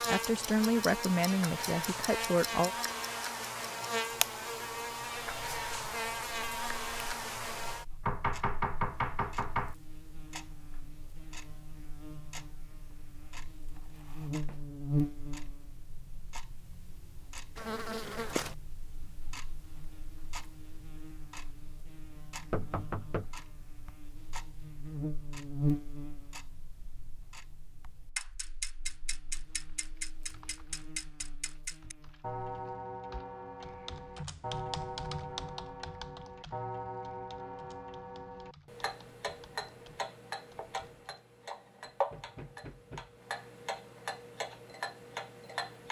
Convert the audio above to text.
After sternly reprimanding Mithra, he cut short all.